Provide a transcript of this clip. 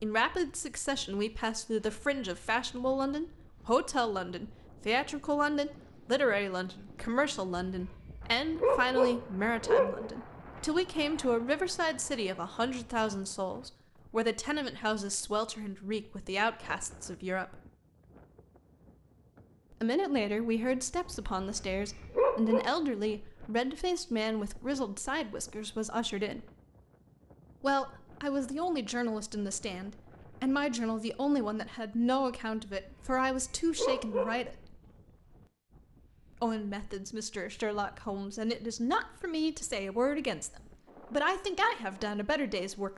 In rapid succession, we pass through the fringe of fashionable London, hotel London, theatrical London, literary London, commercial London, and finally, maritime London, till we came to a riverside city of 100,000 souls, where the tenement houses swelter and reek with the outcasts of Europe. A minute later, we heard steps upon the stairs, and an elderly, red-faced man with grizzled side whiskers was ushered in. Well, I was the only journalist in the stand, and my journal the only one that had no account of it, for I was too shaken to write it. Own methods, Mr. Sherlock Holmes, and it is not for me to say a word against them. But I think I have done a better day's work